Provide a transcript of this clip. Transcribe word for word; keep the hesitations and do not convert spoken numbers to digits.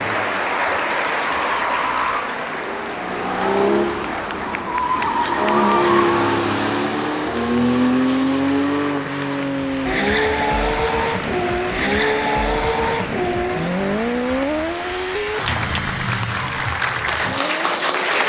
(no speech)